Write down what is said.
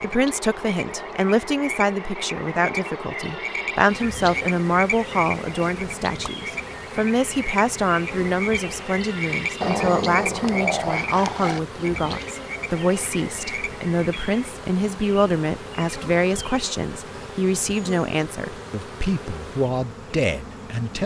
The prince took the hint, and lifting aside the picture without difficulty, found himself in a marble hall adorned with statues. From this he passed on through numbers of splendid rooms, until at last he reached one all hung with blue gauze. The voice ceased, and though the prince, in his bewilderment, asked various questions, he received no answer. Of people who are dead, and